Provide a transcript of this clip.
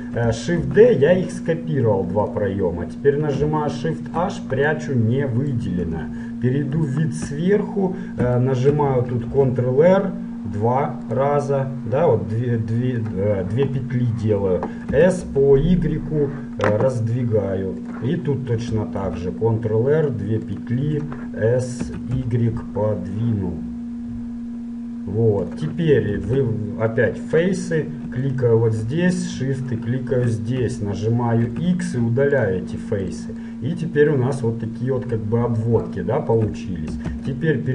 Shift-D, я их скопировал, два проема. Теперь нажимаю Shift-H, прячу не выделено. Перейду в вид сверху, нажимаю тут Ctrl-R, 2 раза, да, вот две петли делаю. S по Y раздвигаю. И тут точно так же. Ctrl-R, 2 петли, S, Y подвинул. Вот. Теперь опять фейсы. Кликаю вот здесь, Shift и кликаю здесь. Нажимаю X и удаляю эти фейсы. И теперь у нас вот такие вот как бы обводки, да, получились. Теперь